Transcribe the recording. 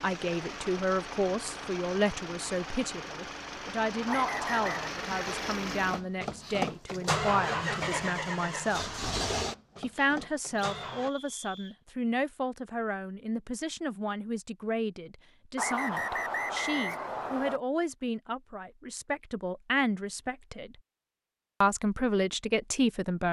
I gave it to her, of course, for your letter was so pitiable, but I did not tell her that I was coming down the next day to inquire into this matter myself. She found herself, all of a sudden, through no fault of her own, in the position of one who is degraded, dishonoured. She, who had always been upright, respectable, and respected. Ask and privileged to get tea for them both.